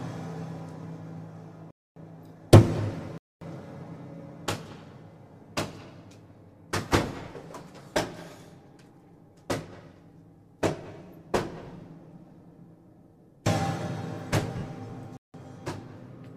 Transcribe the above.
(no speech)